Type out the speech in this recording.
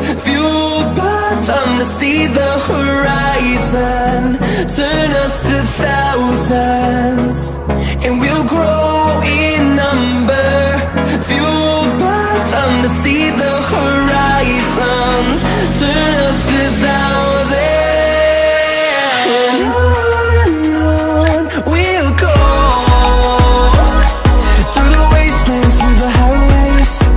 fueled by them to see the horizon, turn us to thousands, and we'll grow in number. Fueled by them to see the horizon, turn us to thousands, and on we'll go.